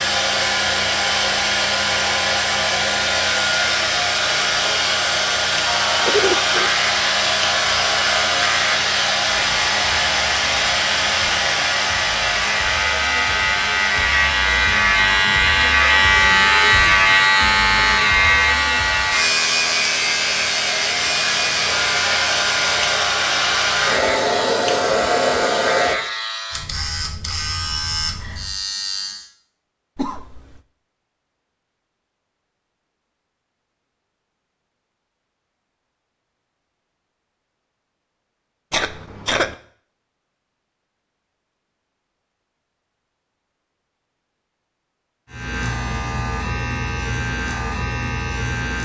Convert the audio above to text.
(no speech)